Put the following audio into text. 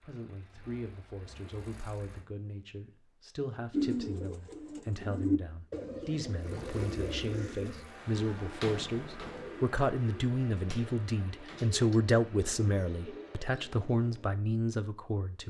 Presently, 3 of the foresters overpowered the good-natured, still half-tipsy miller, and held him down. These men, pointing to the shamefaced, miserable foresters, were caught in the doing of an evil deed, and so were dealt with summarily. Attached the horns by means of a cord to